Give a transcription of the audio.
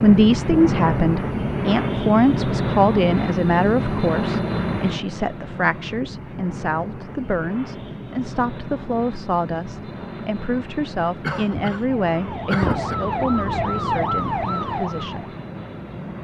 When these things happened, Aunt Florence was called in as a matter of course, and she set the fractures and salved the burns and stopped the flow of sawdust and proved herself in every way a most skillful nursery surgeon and physician.